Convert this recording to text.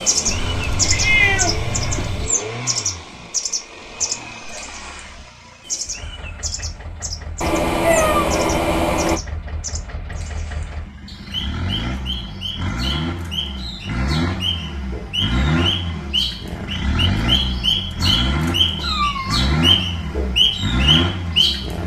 (no speech)